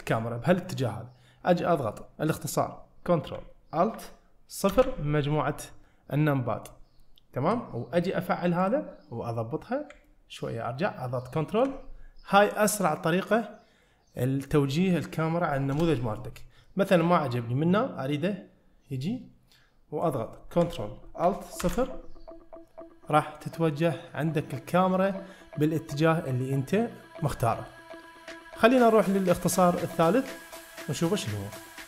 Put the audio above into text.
كاميرا بهالاتجاه هذا، اجي اضغط الاختصار كنترول الت 0 مجموعة النمبات، تمام، واجي افعل هذا واضبطها شوية، ارجع اضغط كنترول. هاي اسرع طريقة التوجيه الكاميرا على النموذج مالتك. مثلا ما عجبني منه اريده يجي واضغط كنترول الت 0، راح تتوجه عندك الكاميرا بالاتجاه اللي انت مختاره. خلينا نروح للاختصار الثالث ونشوفه شنو هو.